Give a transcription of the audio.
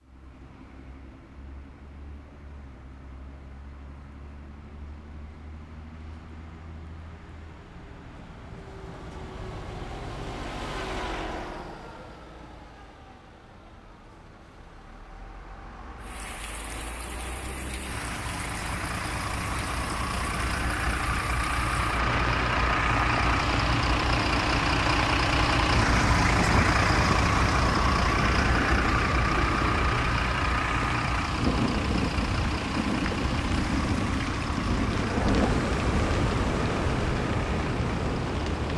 (no speech)